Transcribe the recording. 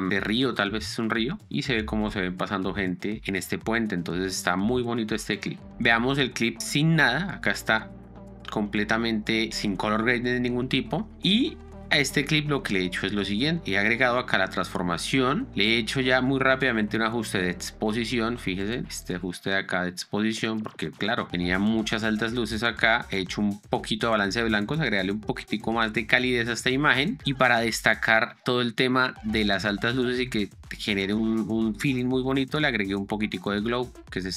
río, tal vez es un río, y se ve cómo se ve pasando gente en este puente. Entonces está muy bonito este clip. Veamos el clip sin nada. Acá está completamente sin color grading de ningún tipo. Y a este clip lo que le he hecho es lo siguiente: he agregado acá la transformación, le he hecho ya muy rápidamente un ajuste de exposición. Fíjense, este ajuste de acá de exposición, porque claro, tenía muchas altas luces acá. He hecho un poquito de balance de blancos, agregarle un poquitico más de calidez a esta imagen, y para destacar todo el tema de las altas luces y que genere un feeling muy bonito, le agregué un poquitico de glow, que es